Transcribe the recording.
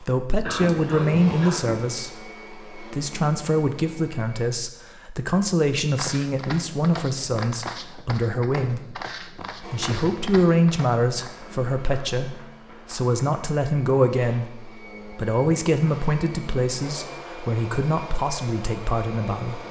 Though Petya would remain in the service, this transfer would give the Countess the consolation of seeing at least one of her sons under her wing, and she hoped to arrange matters for her Petya so as not to let him go again, but always get him appointed to places where he could not possibly take part in a battle.